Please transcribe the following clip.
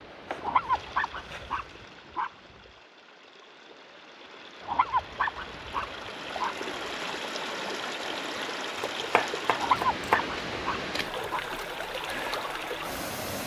(no speech)